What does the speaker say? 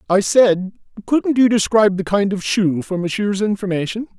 I said, couldn't you describe the kind of shoe for Monsieur's information?